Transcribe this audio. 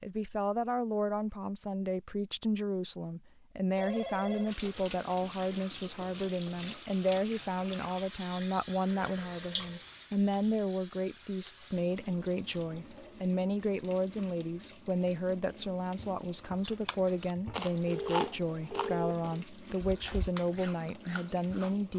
It befell that our Lord on Palm Sunday preached in Jerusalem, and there he found in the people that all hardness was harbored in them, and there he found in all the town not one that would harbor him. And then there were great feasts made, and great joy. And many great lords and ladies, when they heard that Sir Launcelot was come to the court again, they made great joy. Galeron, the which was a noble knight, and had done many deeds